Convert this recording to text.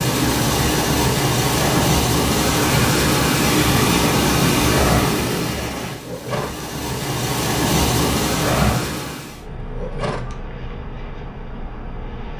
(no speech)